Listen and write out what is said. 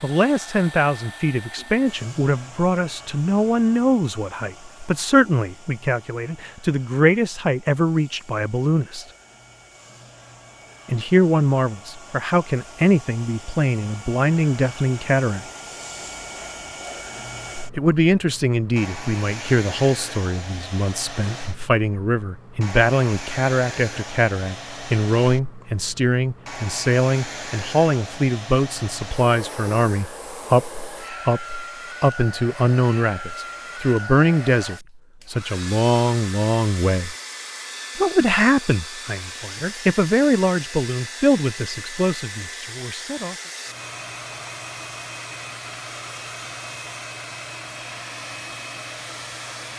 The last 10,000 feet of expansion would have brought us to no one knows what height, but certainly, we calculated, to the greatest height ever reached by a balloonist. And here one marvels, for how can anything be plain in a blinding, deafening cataract? It would be interesting indeed if we might hear the whole story of these months spent in fighting a river, in battling with cataract after cataract, in rowing and steering and sailing and hauling a fleet of boats and supplies for an army, up into unknown rapids, through a burning desert, such a long, long way. What would happen, I inquired, if a very large balloon filled with this explosive mixture were set off?